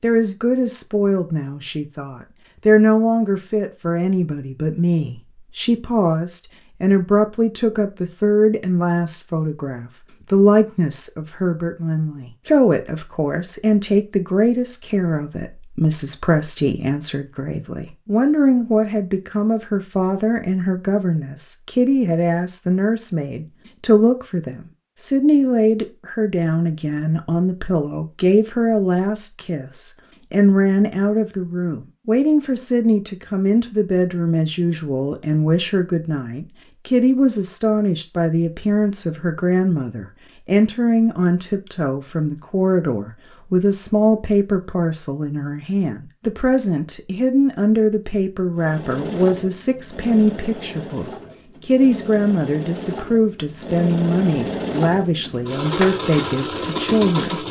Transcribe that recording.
They're as good as spoiled now, she thought. They're no longer fit for anybody but me. She paused and abruptly took up the third and last photograph, the likeness of Herbert Linley. "Show it, of course, and take the greatest care of it," Mrs. Presty answered gravely. Wondering what had become of her father and her governess, Kitty had asked the nursemaid to look for them. Sidney laid her down again on the pillow, gave her a last kiss, and ran out of the room. Waiting for Sidney to come into the bedroom as usual and wish her good night, Kitty was astonished by the appearance of her grandmother, entering on tiptoe from the corridor with a small paper parcel in her hand. The present, hidden under the paper wrapper, was a 6-penny picture book. Kitty's grandmother disapproved of spending money lavishly on birthday gifts to children.